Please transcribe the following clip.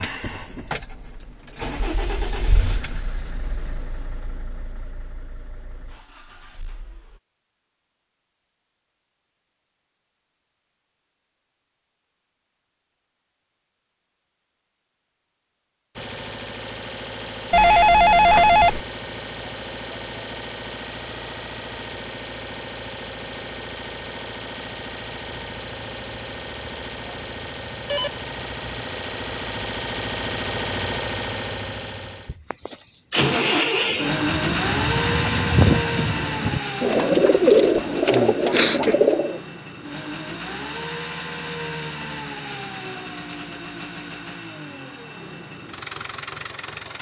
(no speech)